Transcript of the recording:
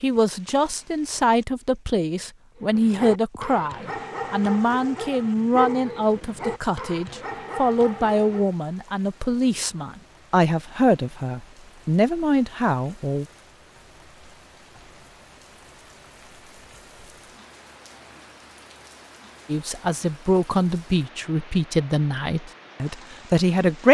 He was just in sight of the place when he heard a cry, and a man came running out of the cottage, followed by a woman and a policeman. I have heard of her. Never mind how or... as they broke on the beach, repeated the knight, that he had a great